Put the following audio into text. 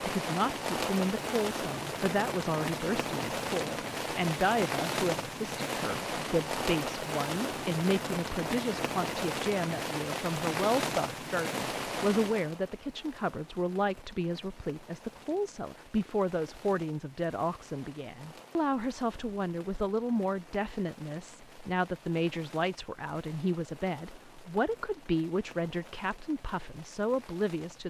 I could not keep them in the coal cellar, for that was already bursting with coal, and Diva, who had assisted her, the base one, in making a prodigious quantity of jam that year from her well-stocked garden, was aware that the kitchen cupboards were like to be as replete as the coal cellar before those hoardings of dead oxen began. Allow herself to wonder with a little more definiteness, now that the Major's lights were out and he was abed, what it could be which rendered Captain Puffin so oblivious to